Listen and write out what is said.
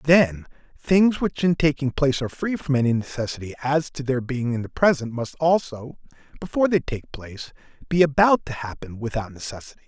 Then, things which in taking place are free from any necessity as to their being in the present must also, before they take place, be about to happen without necessity.